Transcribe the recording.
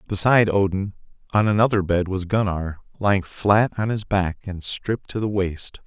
Beside Odin, on another bed, was Gunnar, lying flat on his back and stripped to the waist.